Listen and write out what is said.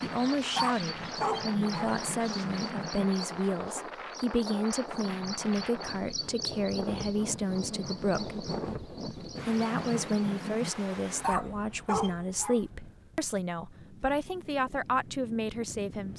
He almost shouted when he thought suddenly of Benny's wheels. He began to plan to make a cart to carry the heavy stones to the brook. And that was when he first noticed that Watch was not asleep. Firstly, no, but I think the author ought to have made her save him